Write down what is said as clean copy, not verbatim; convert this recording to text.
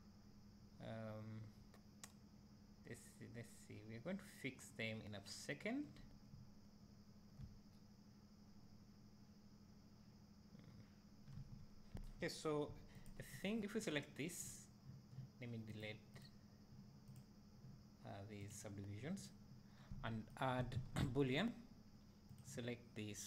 let's see, we're going to fix them in a second. Okay, so I think if we select this, let me delete these subdivisions and add boolean, select this